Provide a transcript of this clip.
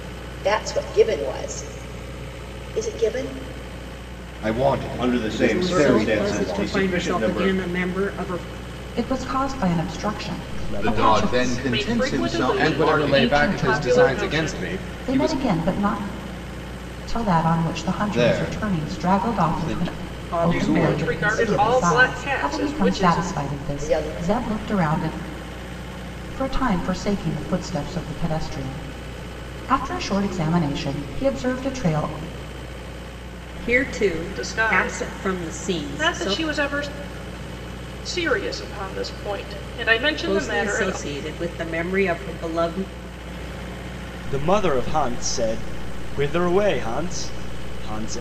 That's what Gibbon was. Is it Gibbon? I want, under the same circumstances, a sufficient number. Again, a member of a... It was caused by an obstruction. The dog then contents himself and would relay back his designs against me. They met again, but not till that on which the hunter was returning, straggled off into an open area regarded all black cats as witches. Satisfied with this, Zeb looked around and, for a time, forsaking the footsteps of the pedestrian. After a short examination, he observed a trail. Here too, absent from the scenes. Not that she was ever serious upon this point, and I mentioned the matter associated with the memory of her beloved. The mother of Hans said, "Whither away, Hans?" Hans